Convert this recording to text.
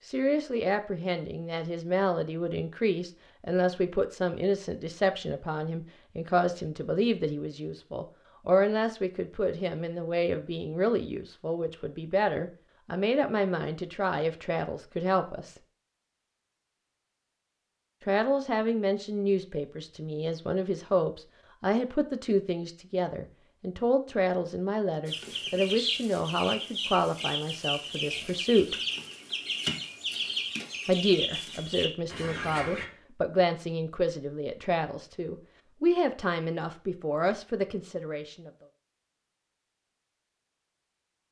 seriously apprehending that his malady would increase unless we put some innocent deception upon him and caused him to believe that he was useful, or unless we could put him in the way of being really useful, which would be better, I made up my mind to try if Traddles could help us. Traddles having mentioned newspapers to me as one of his hopes, I had put the two things together, and told Traddles in my letter that I wished to know how I could qualify myself for this pursuit. "My dear," observed Mr. Micawber, but glancing inquisitively at Traddles too, "we have time enough before us for the consideration of those